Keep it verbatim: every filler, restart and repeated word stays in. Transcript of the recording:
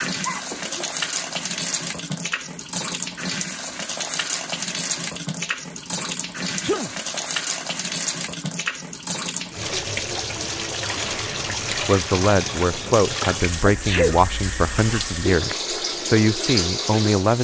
Was the ledge where floats had been breaking and washing for hundreds of years, so you see only eleven